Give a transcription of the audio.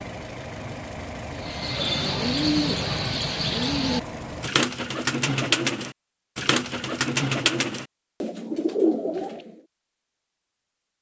(no speech)